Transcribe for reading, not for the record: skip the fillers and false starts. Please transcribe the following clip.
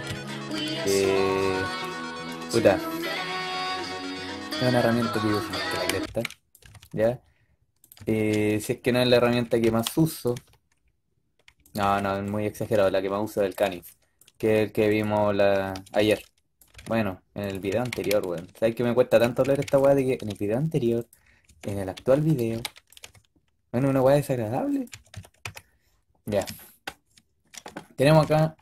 Udah. Es una herramienta que uso más que la cresta, ¿ya? Si es que no es la herramienta que más uso. No, es muy exagerado. La que más uso es el Cani, que es el que vimos ayer. Bueno, en el video anterior, weón. ¿Sabes que me cuesta tanto hablar esta weá de que en el video anterior, en el actual video? Bueno, una weá desagradable. Ya. Tenemos acá